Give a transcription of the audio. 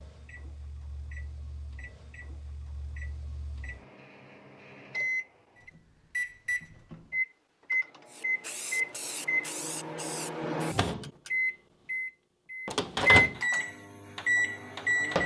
(no speech)